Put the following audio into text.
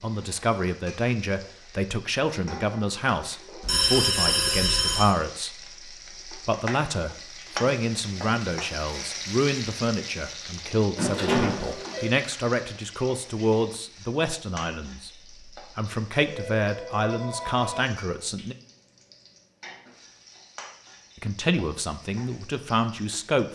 On the discovery of their danger, they took shelter in the governor's house and fortified it against the pirates. But the latter, throwing in some Grando shells, ruined the furniture and killed several people. He next directed his course towards the Western Islands, and from Cape de Verde Islands cast anchor at St. Nick. I can tell you of something that would have found you scope